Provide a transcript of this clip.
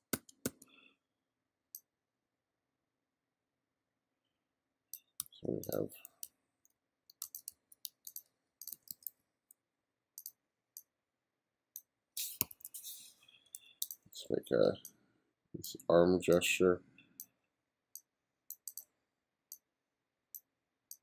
So we have make this arm gesture.